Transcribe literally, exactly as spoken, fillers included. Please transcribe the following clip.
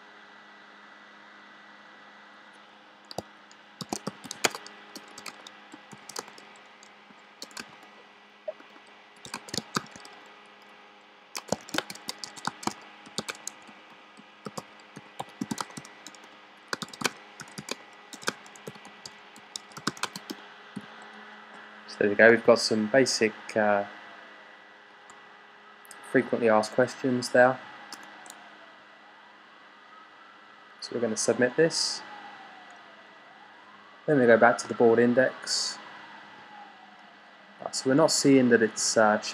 There we go, we've got some basic uh, frequently asked questions there. So we're going to submit this. Then we go back to the board index. So we're not seeing that it's uh,